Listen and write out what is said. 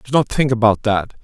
Do not think about that.